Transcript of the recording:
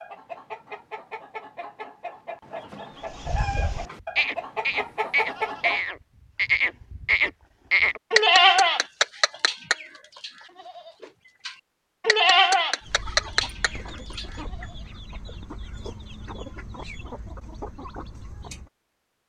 (no speech)